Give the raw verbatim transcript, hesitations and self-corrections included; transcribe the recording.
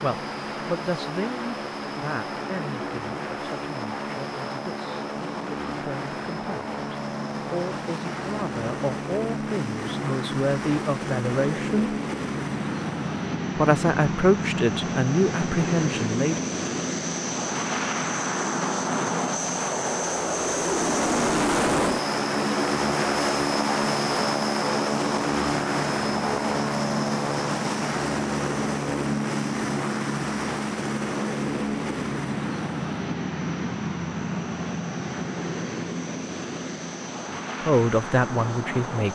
Well, but that's then that anything of such a nature as this is termed contempt, or is it rather of all things most worthy of veneration? But as I approached it, a new apprehension made hold of that one which he makes.